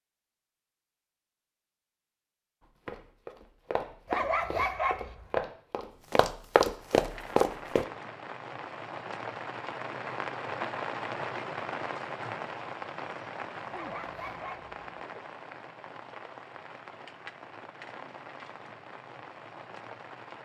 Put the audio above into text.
(no speech)